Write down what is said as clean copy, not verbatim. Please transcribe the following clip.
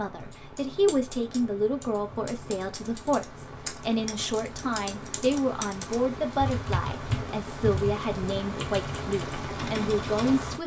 father that he was taking the little girl for a sail to the forts, and in a short time they were on board the Butterfly, as Sylvia had named White Fleece, and were going swiftly